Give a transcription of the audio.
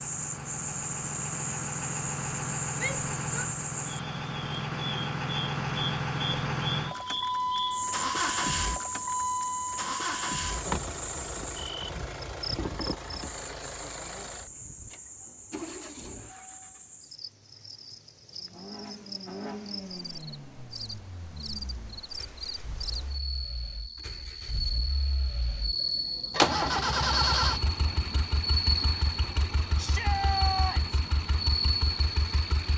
(no speech)